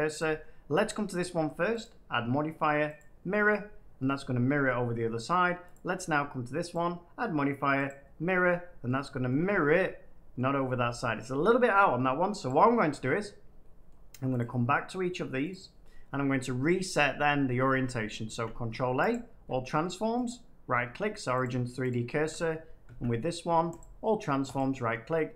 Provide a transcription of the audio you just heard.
So let's come to this one first, add modifier, mirror, and that's going to mirror over the other side. Let's now come to this one, add modifier, mirror, and that's going to mirror it, not over that side. It's a little bit out on that one. So what I'm going to do is, I'm going to come back to each of these, and I'm going to reset then the orientation. So Control A, all transforms, right click, so Origin 3D cursor, and with this one, all transforms, right click,